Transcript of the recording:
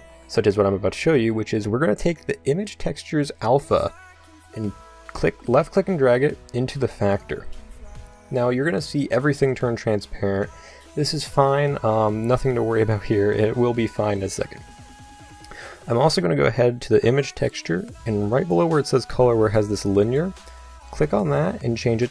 such as what I'm about to show you, which is we're going to take the image textures alpha and left click and drag it into the factor. Now you're going to see everything turn transparent. This is fine, nothing to worry about here. It will be fine in a second. I'm also going to go ahead to the image texture, and right below where it says color, where it has this linear, click on that and change it